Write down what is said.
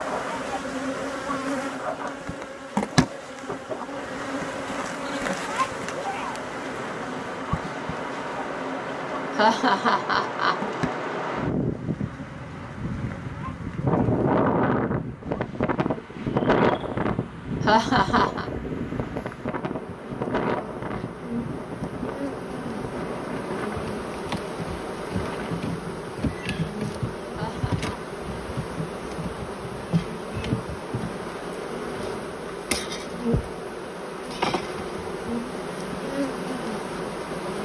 (no speech)